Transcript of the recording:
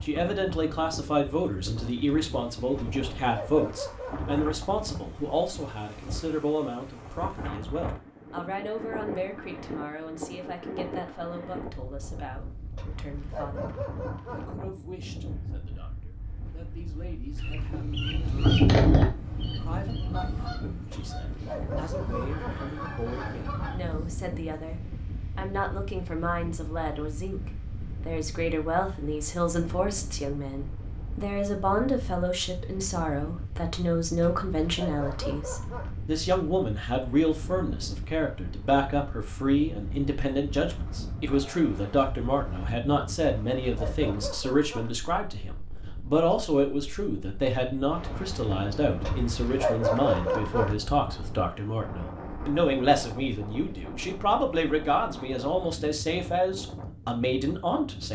She evidently classified voters into the irresponsible who just had votes, and the responsible who also had a considerable amount of property as well. I'll ride over on Bear Creek tomorrow and see if I can get that fellow Buck told us about, returned the father. I could have wished, said the doctor, that these ladies had had private life, she said, as a way of coming aboard again. No, said the other. I'm not looking for mines of lead or zinc. There is greater wealth in these hills and forests, young man. There is a bond of fellowship in sorrow that knows no conventionalities. This young woman had real firmness of character to back up her free and independent judgments. It was true that Dr. Martineau had not said many of the things Sir Richmond described to him, but also it was true that they had not crystallized out in Sir Richmond's mind before his talks with Dr. Martineau. Knowing less of me than you do, she probably regards me as almost as safe as a maiden aunt, say.